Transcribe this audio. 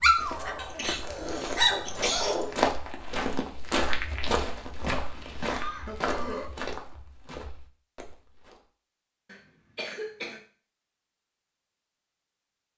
(no speech)